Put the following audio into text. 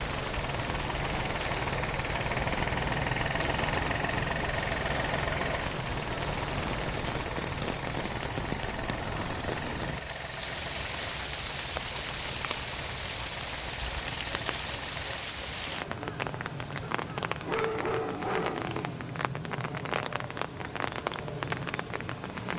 (no speech)